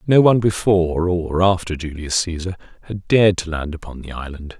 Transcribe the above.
No one before or after Julius Caesar had dared to land upon the island.